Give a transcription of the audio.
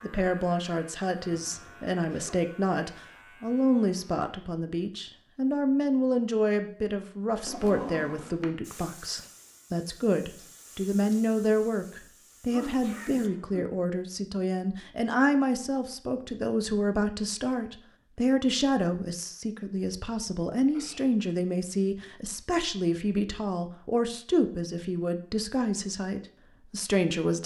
The Père Blanchard's hut is, and I mistake not, a lonely spot upon the beach, and our men will enjoy a bit of rough sport there with the wounded fox. That's good. Do the men know their work? They have had very clear orders, citoyenne, and I myself spoke to those who are about to start. They are to shadow, as secretly as possible, any stranger they may see, especially if he be tall, or stoop as if he would disguise his height. The stranger was